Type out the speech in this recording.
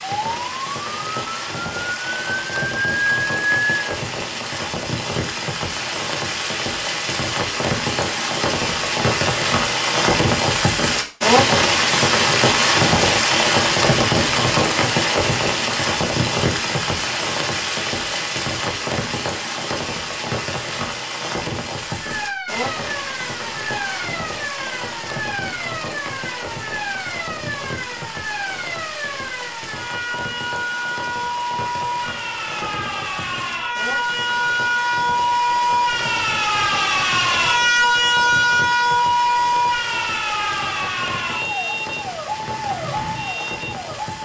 (no speech)